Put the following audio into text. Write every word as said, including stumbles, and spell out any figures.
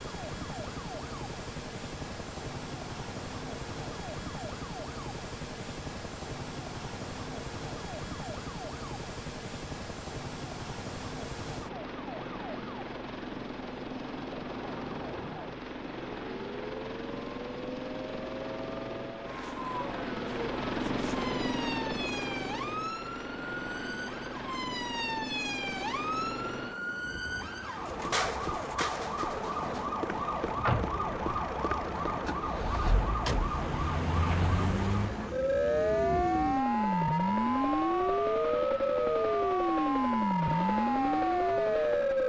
(no speech)